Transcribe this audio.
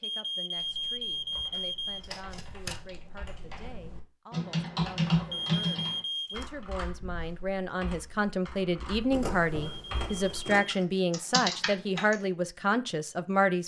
take up the next tree, and they planted on through a great part of the day, almost without another word. Winterbourne's mind ran on his contemplated evening party, his abstraction being such that he hardly was conscious of Marty's